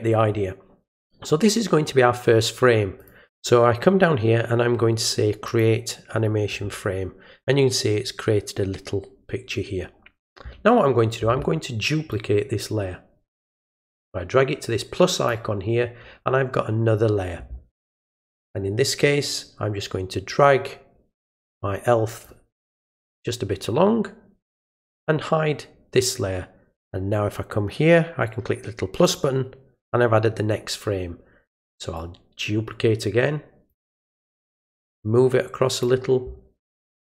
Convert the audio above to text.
the idea. So this is going to be our first frame. So I come down here and I'm going to say create animation frame, and you can see it's created a little picture here. Now what I'm going to do, I'm going to duplicate this layer. I drag it to this plus icon here and I've got another layer. And in this case, I'm just going to drag my elf just a bit along and hide this layer. And now if I come here, I can click the little plus button and I've added the next frame. So I'll duplicate again, move it across a little,